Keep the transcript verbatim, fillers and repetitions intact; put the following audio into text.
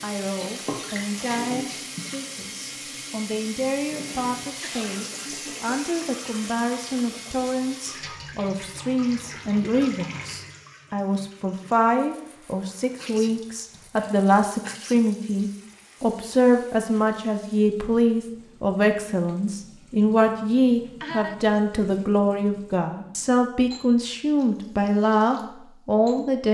I wrote an entire treatise on the interior part of space under the comparison of torrents or of streams and rivers. I was for five or six weeks at the last extremity. Observe as much as ye please of excellence in what ye have done to the glory of God. Shall be consumed by love all the day.